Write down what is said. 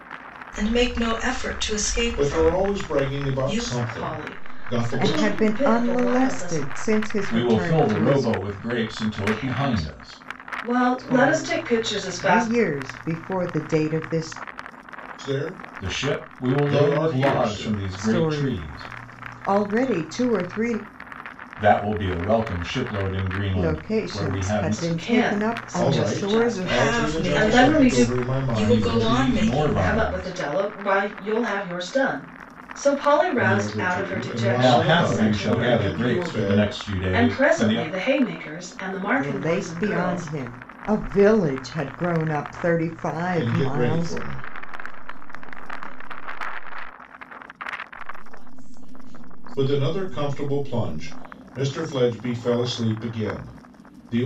and make no effort to escape from. But you're always bragging about something. And had been unmolested since his return. We will fill the rowboat with grapes until it's behind us. Well, let us take pictures as fast. 3 years before the date of this. There? The ship, we will load with logs from these great trees. Already 2 or 3. That will be a welcome shipload in Greenland. Locations have been taken up on the shores of and then when we do, you will go on making come up with Adela, why you'll have yours done. So Polly roused out of her dejection. Now half of you shall gather grapes for the next few days. And presently the haymakers and the market boys and girls. Beyond him, a village had grown up 35 miles. With another comfortable plunge, Mr. Fledgeby fell asleep again.